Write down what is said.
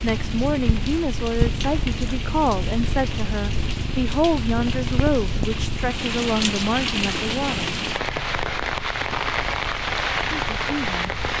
Next morning Venus ordered Psyche to be called, and said to her, "Behold yonder grove, which stretches along the margin of the water."